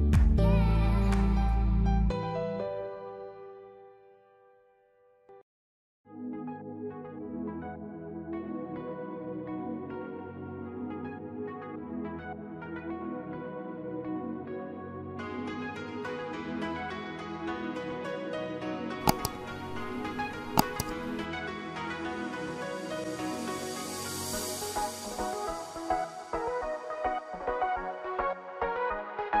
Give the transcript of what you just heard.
(no speech)